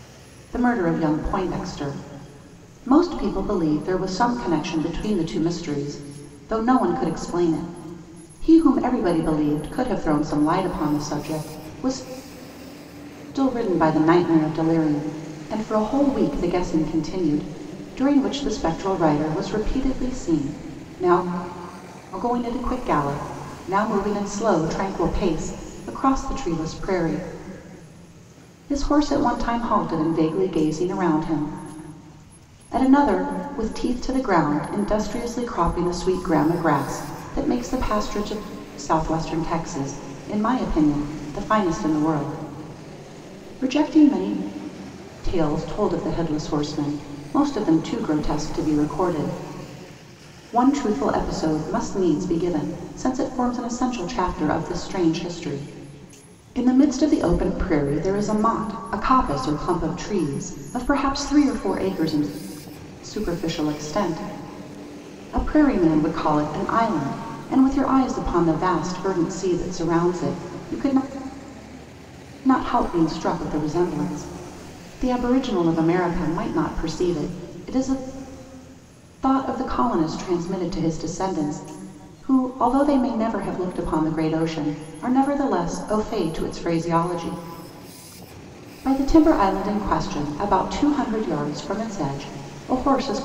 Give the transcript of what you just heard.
The murder of young Poindexter. Most people believe there was some connection between the two mysteries, though no one could explain it. He whom everybody believed could have thrown some light upon the subject was still ridden by the nightmare of delirium, and for a whole week the guessing continued, during which the spectral rider was repeatedly seen, now going at a quick gallop, now moving in slow, tranquil pace across the treeless prairie. His horse at one time halted and vaguely gazing around him. At another, with teeth to the ground, industriously cropping the sweet grama grass that makes the pasturage of southwestern Texas, in my opinion, the finest in the world. Rejecting many tales told of the Headless Horseman, most of them too grotesque to be recorded, one truthful episode must needs be given, since it forms an essential chapter of this strange history. In the midst of the open prairie there is a motte, a coppice or clump of trees, of perhaps 3 or 4 acres in superficial extent. A prairie man would call it an island, and with your eyes upon the vast, verdant sea that surrounds it, you could not help being struck with the resemblance. The aboriginal of America might not perceive it. It is a thought of the colonist transmitted to his descendants, who, although they may never have looked upon the great ocean, are nevertheless au fait to its phraseology. By the timber island in question, about 200 yards from its edge, a horse is